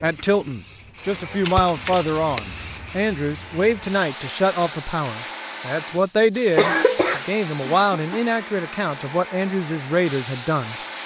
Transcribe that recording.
At Tilton, just a few miles farther on. Andrews waved to Knight to shut off the power. That's what they did. He gave them a wild and inaccurate account of what Andrews' raiders had done.